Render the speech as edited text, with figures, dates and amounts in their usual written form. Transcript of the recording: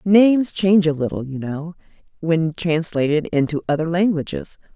Names change a little, when translated into other languages.